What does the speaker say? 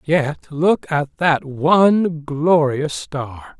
Yet look at that one glorious star.